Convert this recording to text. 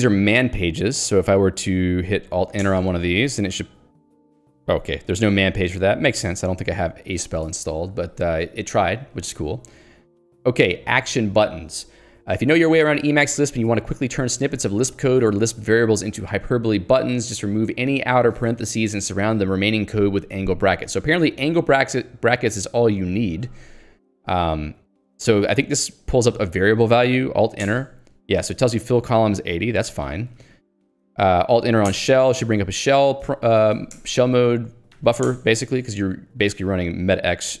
These are man pages. So if I were to hit Alt-Enter on one of these, then it should... Okay, there's no man page for that. Makes sense. I don't think I have a spell installed, but it tried, which is cool. Okay, action buttons. If you know your way around Emacs Lisp and you want to quickly turn snippets of Lisp code or Lisp variables into hyperbole buttons, just remove any outer parentheses and surround the remaining code with angle brackets. So apparently angle brackets is all you need. So I think this pulls up a variable value, Alt-Enter. Yeah, so it tells you fill columns 80, that's fine. Alt-Enter on shell should bring up a shell mode buffer, basically, because you're basically running metax